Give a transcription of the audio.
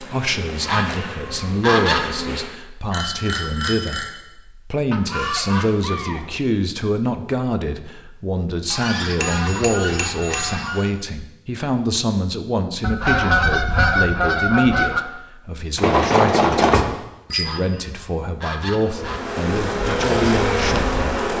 Ushers, advocates, and law officers passed hither and thither. Plaintiffs and those of the accused who were not guarded wandered sadly along the walls or sat waiting. He found the summons at once in a pigeonhole labelled "Immediate" of his large writing table, rented for her by the author, and lived a jolly young shop